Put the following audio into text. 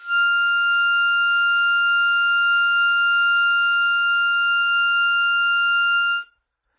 (no speech)